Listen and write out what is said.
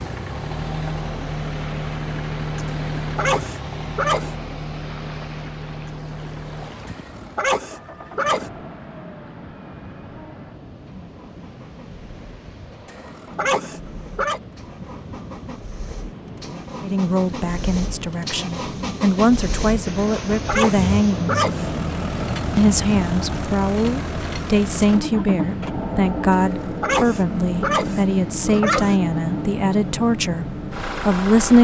It rolled back in its direction, and once or twice a bullet ripped through the hangings. In his hands, Raoul de Saint-Hubert thanked God fervently that he had saved Diana the added torture of listening